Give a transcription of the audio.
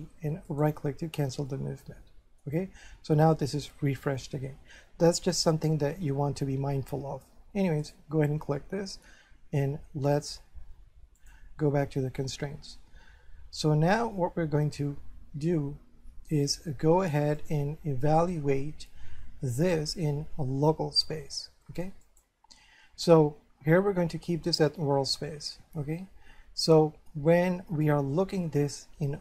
and right click to cancel the movement. Okay, so now this is refreshed again. That's just something that you want to be mindful of. Anyways, go ahead and click this, and let's go back to the constraints. So now what we're going to do is go ahead and evaluate this in a local space. Okay, so here we're going to keep this at world space. Okay, so when we are looking this in